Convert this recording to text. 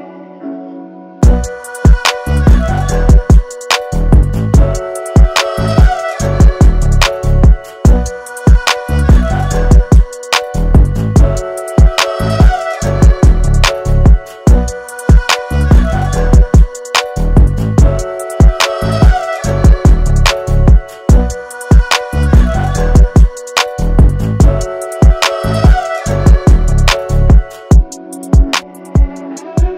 (no speech)